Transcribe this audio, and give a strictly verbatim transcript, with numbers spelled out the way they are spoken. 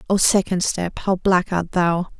O second step, how black art thou?